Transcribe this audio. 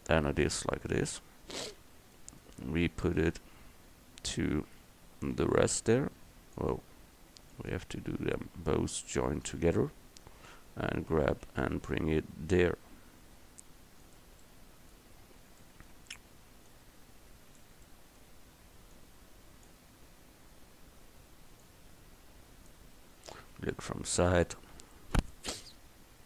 then it is like this. We put it to the rest there. Well, we have to do them both joined together and grab and bring it there. Look from side,